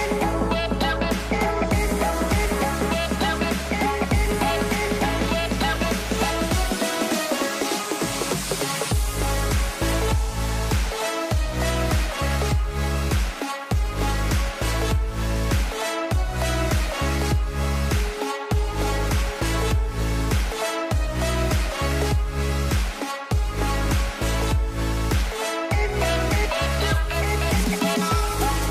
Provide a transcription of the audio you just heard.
(no speech)